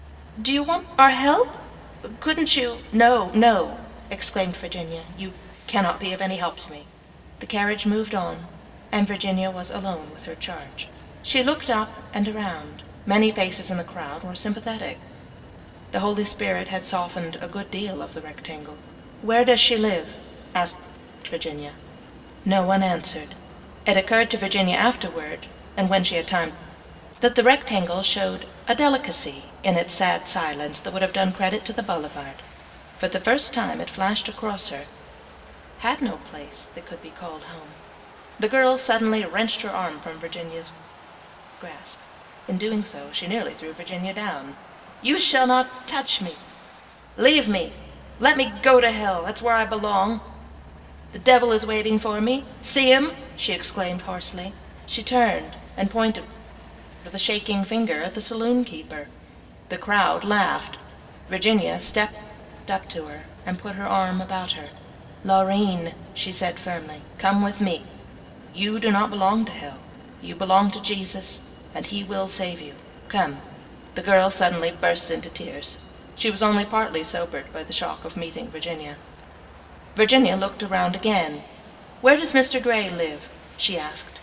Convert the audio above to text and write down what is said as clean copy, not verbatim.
"Do you want our help? Couldn't you—" "No, no!" exclaimed Virginia. "You cannot be of any help to me." The carriage moved on, and Virginia was alone with her charge. She looked up and around. Many faces in the crowd were sympathetic. The Holy Spirit had softened a good deal of the rectangle. "Where does she live?" asked Virginia. No one answered. It occurred to Virginia afterward, and when she had time, that the rectangle showed a delicacy in its sad silence that would have done credit to the boulevard. For the first time it flashed across her, had no place that could be called home. The girl suddenly wrenched her arm from Virginia's grasp. In doing so she nearly threw Virginia down. "You shall not touch me! Leave me! Let me go to hell! That's where I belong! The devil is waiting for me! See him!" she exclaimed hoarsely. She turned and pointed with a shaking finger at the saloon keeper. The crowd laughed. Virginia stepped up to her and put her arm about her. "Laureen," she said firmly, "come with me. You do not belong to hell. You belong to Jesus, and he will save you. Come." The girl suddenly burst into tears. She was only partly sobered by the shock of meeting Virginia. Virginia looked around again. "Where does Mr. Gray live?" she asked.